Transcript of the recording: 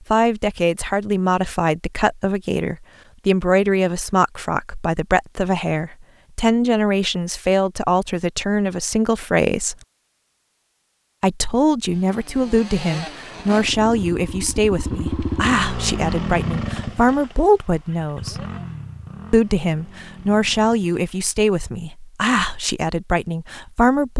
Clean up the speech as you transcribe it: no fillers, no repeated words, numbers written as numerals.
5 decades hardly modified the cut of a gaiter, the embroidery of a smock frock by the breadth of a hair. 10 generations failed to alter the turn of a single phrase. I told you never to allude to him, nor shall you if you stay with me. Ah, she added, brightening, Farmer Boldwood knows. Allude to him, nor shall you if you stay with me. Ah, she added, brightening, Farmer